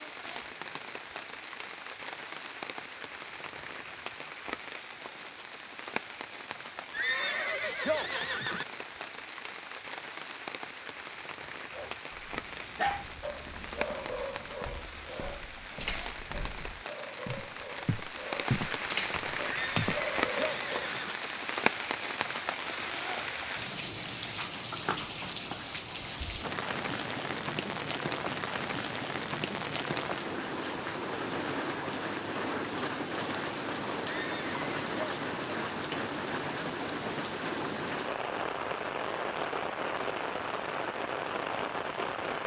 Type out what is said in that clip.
Go!